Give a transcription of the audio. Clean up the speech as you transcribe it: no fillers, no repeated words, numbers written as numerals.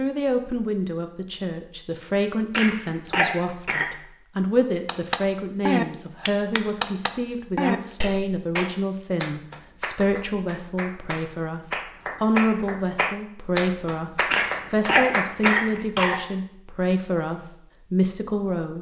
Through the open window of the church the fragrant incense was wafted, and with it the fragrant names of her who was conceived without stain of original sin. Spiritual vessel, pray for us. Honourable vessel, pray for us. Vessel of singular devotion, pray for us. Mystical rose,